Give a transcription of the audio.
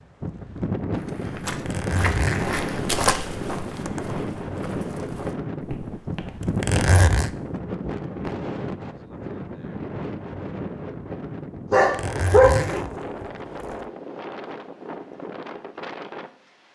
(no speech)